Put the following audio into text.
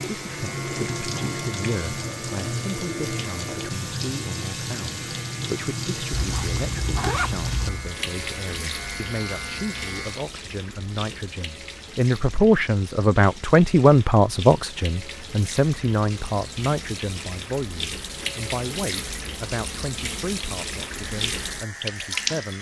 This effect would be produced in Europe by a simple discharge between 2 or more clouds, which would distribute the electrical discharge over a greater area, is made up chiefly of oxygen and nitrogen, in the proportions of about 21 parts of oxygen and 79 parts nitrogen by volume, and by weight about 23 parts oxygen and 77